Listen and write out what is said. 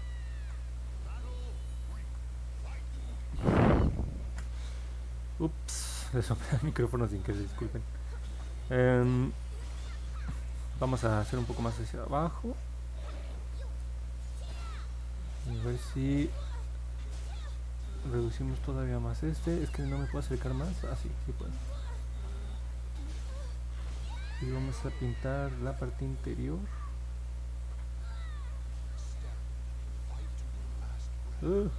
Ups, le soplé el micrófono sin que se disculpen. Vamos a hacer un poco más hacia abajo. A ver si reducimos todavía más este. Es que no me puedo acercar más. Ah, sí, sí puedo. Y vamos a pintar la parte interior.